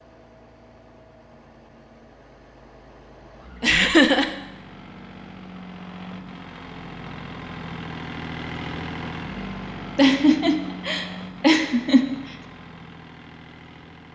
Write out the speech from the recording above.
(no speech)